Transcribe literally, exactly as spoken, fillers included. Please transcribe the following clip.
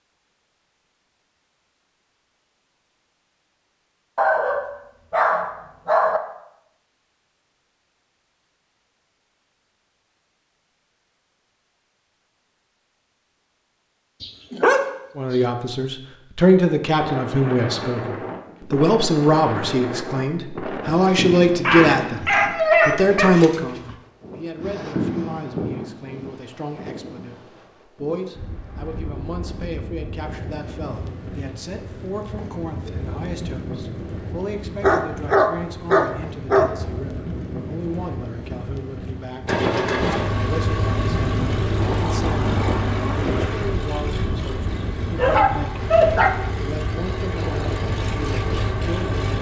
One of the officers, turning to the captain of whom we have spoken. "The whelps and robbers," he exclaimed. "How I should like to get at them! But their time will come." He had read but a few lines when he exclaimed with a strong expletive, "Boys, I would give a month's pay if we had captured that fellow." They had set forth from Corinth in the highest hopes, fully expecting to drive Grant's army into the Tennessee River. Only one, muttered Calhoun, looking back. I listened to his